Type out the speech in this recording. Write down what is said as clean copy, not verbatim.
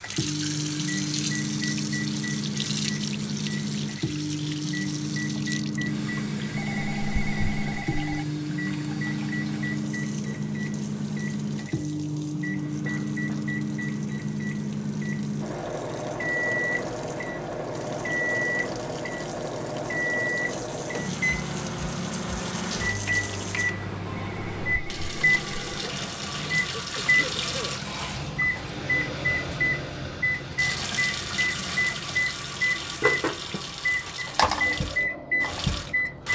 (no speech)